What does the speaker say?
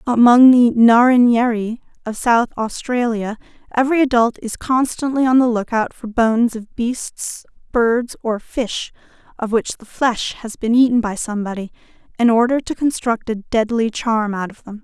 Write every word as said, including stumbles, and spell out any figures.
Among the Ngarrindjeri of South Australia, every adult is constantly on the lookout for bones of beasts, birds, or fish, of which the flesh has been eaten by somebody, in order to construct a deadly charm out of them.